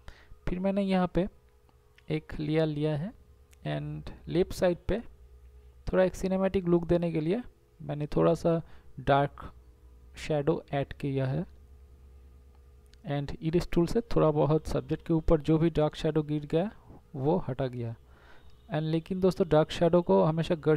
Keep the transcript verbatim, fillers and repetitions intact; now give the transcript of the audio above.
फिर मैंने यहाँ पे एक लेयर लिया है एंड लेफ्ट साइड पे थोड़ा एक सिनेमैटिक लुक देने के लिए मैंने थोड़ा सा डार्क शैडो ऐड किया है एंड इरेज टूल से थोड़ा बहुत सब्जेक्ट के ऊपर जो भी डार्क शैडो गिर गया वो हटा गया। एंड लेकिन दोस्तों डार्क शैडो को हमेशा